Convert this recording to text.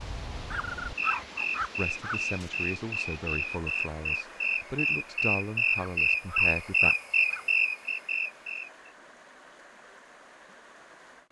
The rest of the cemetery is also very full of flowers, but it looks dull and colourless compared with that